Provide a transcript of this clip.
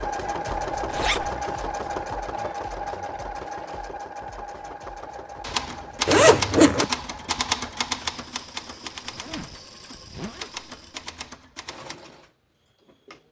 (no speech)